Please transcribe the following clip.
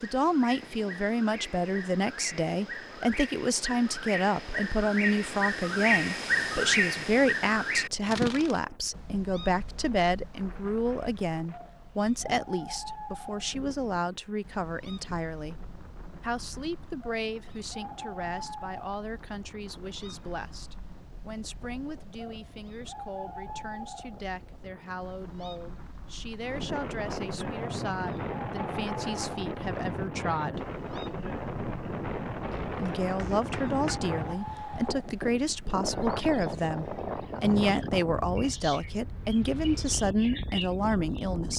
The doll might feel very much better the next day and think it was time to get up and put on the new frock again, but she was very apt to have a relapse and go back to bed and gruel again, once at least, before she was allowed to recover entirely. How sleep the brave who sink to rest by all their country's wishes blessed, when spring with dewy fingers cold returns to deck their hallowed mold. She there shall dress a sweeter sod than fancy's feet have ever trod. And Gail loved her dolls dearly and took the greatest possible care of them, and yet they were always delicate and given to sudden and alarming illnesses.